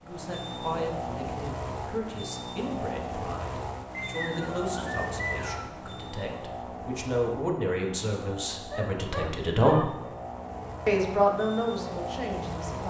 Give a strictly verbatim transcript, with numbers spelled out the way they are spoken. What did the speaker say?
Who sat quiet, thinking, courteous, inbred pride, which only the closest observation could detect, which no ordinary observers ever detected at all. Days brought no noticeable change in the supply